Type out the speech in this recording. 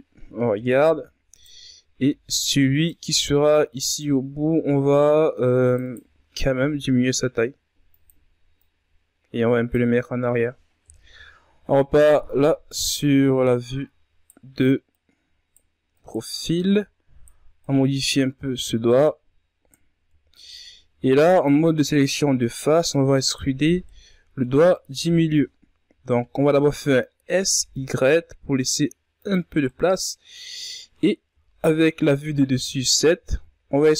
on regarde. Et celui qui sera ici au bout, on va quand même diminuer sa taille. Et on va un peu le mettre en arrière. On repart là sur la vue de profil. On modifie un peu ce doigt. Et là, en mode de sélection de face, on va extruder le doigt du milieu. Donc, on va d'abord faire un SY pour laisser un peu de place. Et avec la vue de dessus 7, on va